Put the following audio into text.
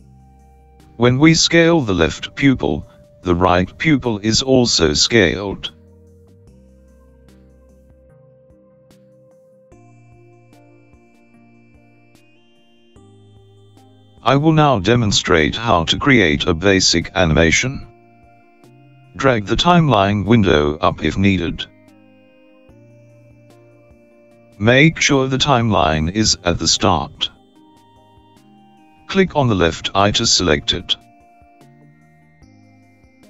When we scale the left pupil, the right pupil is also scaled. I will now demonstrate how to create a basic animation. Drag the timeline window up if needed. Make sure the timeline is at the start. Click on the left eye to select it.